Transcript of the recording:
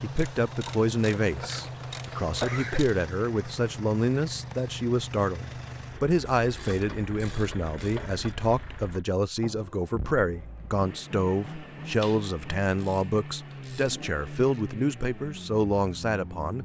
He picked up the cloisonné vase. Across it he peered at her with such loneliness that she was startled. But his eyes faded into impersonality as he talked of the jealousies of Gopher Prairie, gaunt stove, shelves of tan law books, desk chair filled with newspapers so long sat upon